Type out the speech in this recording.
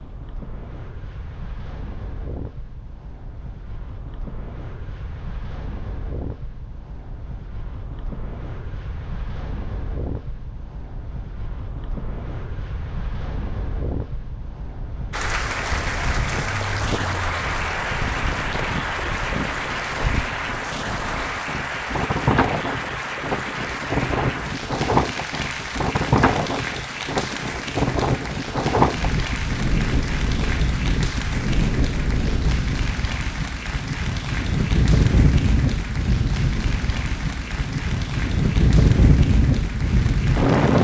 (no speech)